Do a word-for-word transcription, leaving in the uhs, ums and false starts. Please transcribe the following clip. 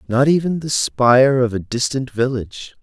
not even the spire of a distant village.